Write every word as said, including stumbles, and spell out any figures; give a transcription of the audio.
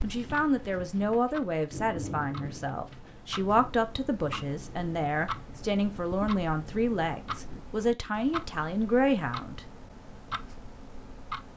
When she found that there was no other way of satisfying herself, she walked up to the bushes, and there, standing forlornly on three legs, was a tiny Italian greyhound.